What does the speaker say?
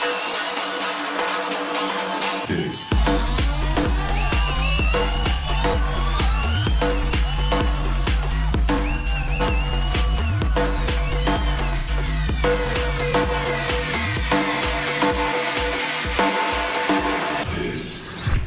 (no speech)